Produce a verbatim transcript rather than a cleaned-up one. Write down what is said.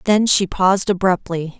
Then she paused abruptly,